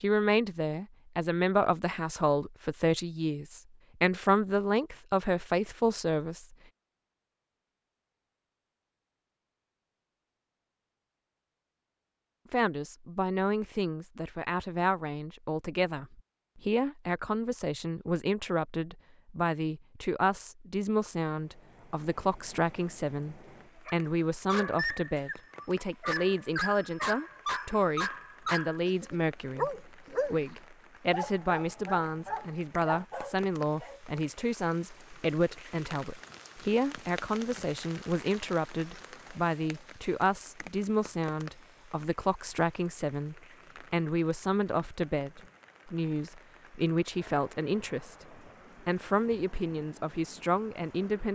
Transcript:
He remained there as a member of the household for 30 years, and from the length of her faithful service, found us by knowing things that were out of our range altogether. Here our conversation was interrupted by the, to us, dismal sound of the clock striking 7, and we were summoned off to bed. We take the Leeds Intelligencer, Tory, and the Leeds Mercury, Whig, edited by Mr. Barnes and his brother, son-in-law, and his 2 sons, Edward and Talbot. Here our conversation was interrupted by the, to us, dismal sound of the clock striking 7, and we were summoned off to bed. News in which he felt an interest, and from the opinions of his strong and independent